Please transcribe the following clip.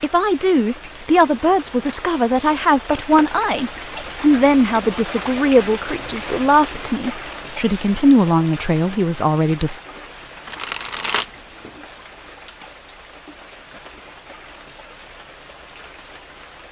If I do, the other birds will discover that I have but one eye, and then how the disagreeable creatures will laugh at me. Should he continue along the trail, he was already